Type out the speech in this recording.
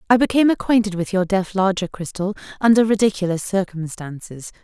I became acquainted with your deaf lodger, Crystal, under ridiculous circumstances,